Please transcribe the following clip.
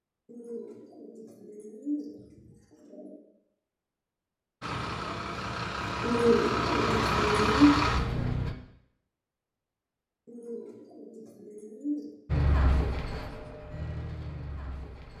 (no speech)